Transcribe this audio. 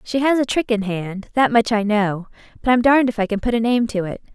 She has a trick in hand, that much I know, but I'm darned if I can put a name to it.